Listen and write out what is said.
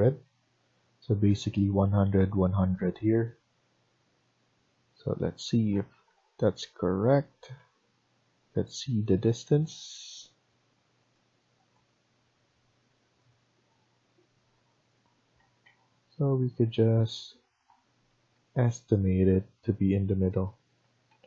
So basically 100, 100 here. So let's see if that's correct. Let's see the distance. So we could just estimate it to be in the middle.